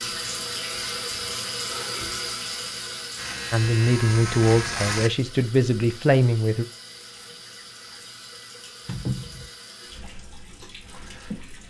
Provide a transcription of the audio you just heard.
Brandon leading me towards her, where she stood visibly flaming with